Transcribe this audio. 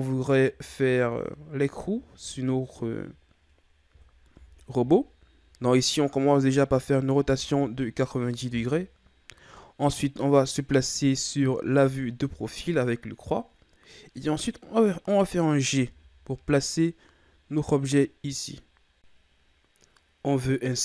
On voudrait faire l'écrou sur notre robot. Donc ici, on commence déjà par faire une rotation de 90 degrés. Ensuite, on va se placer sur la vue de profil avec le croix. Et ensuite, on va faire un G pour placer notre objet ici. On veut ainsi